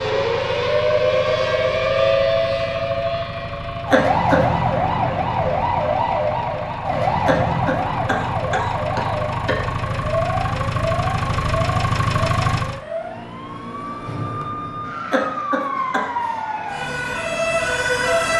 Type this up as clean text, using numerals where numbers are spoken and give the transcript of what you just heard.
(no speech)